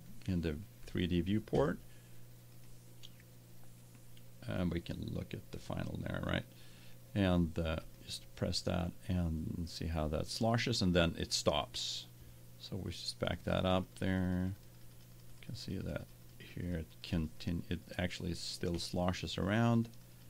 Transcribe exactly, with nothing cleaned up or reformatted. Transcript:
in the three D viewport. And we can look at the final there, right? And uh, just press that and see how that sloshes, and then it stops. So we just back that up there. You can see that here it continue. It actually still sloshes around,